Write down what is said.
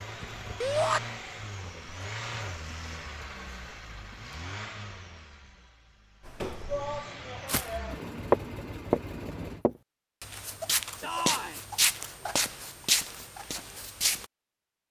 What?